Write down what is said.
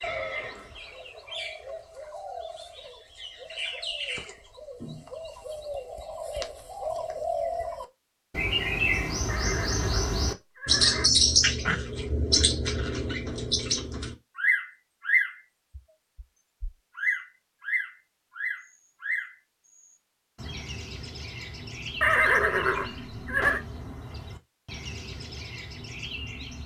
(no speech)